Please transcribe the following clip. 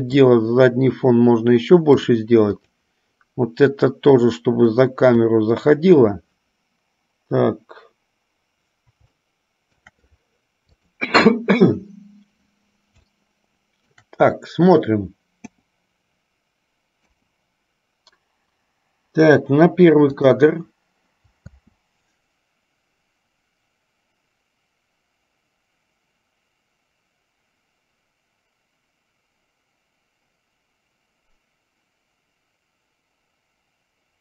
делать задний фон можно еще больше сделать. Вот это тоже, чтобы за камеру заходило. Так. Так, смотрим. Так, на первый кадр.